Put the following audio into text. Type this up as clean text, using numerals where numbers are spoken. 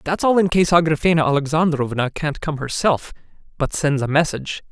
That's all in case Agrafena Alexandrovna can't come herself, but sends a message.